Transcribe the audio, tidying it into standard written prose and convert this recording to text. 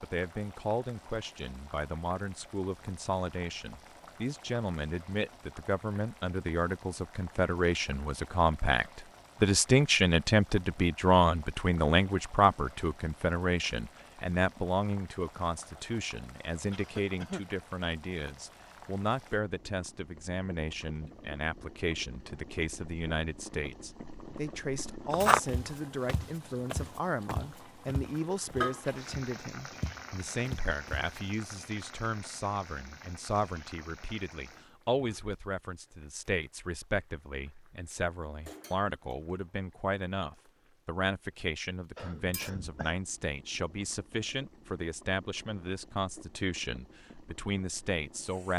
but they have been called in question by the modern school of consolidation. These gentlemen admit that the government under the Articles of Confederation was a compact. The distinction attempted to be drawn between the language proper to a confederation and that belonging to a constitution, as indicating two different ideas, will not bear the test of examination and application to the case of the United States. They traced all sin to the direct influence of Ahriman and the evil spirits that attended him. In the same paragraph, he uses these terms sovereign and sovereignty repeatedly, always with reference to the states, respectively and severally. The article would have been quite enough. The ratification of the conventions of 9 states shall be sufficient for the establishment of this Constitution between the states so